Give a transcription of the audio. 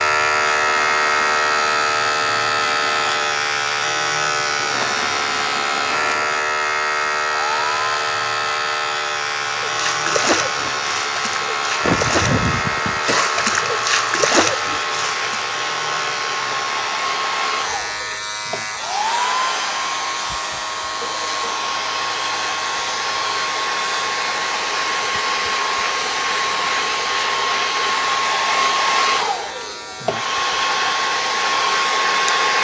(no speech)